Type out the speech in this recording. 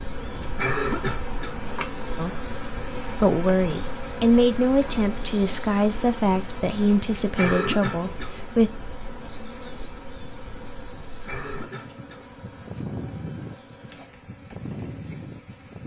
but worried, and made no attempt to disguise the fact that he anticipated trouble with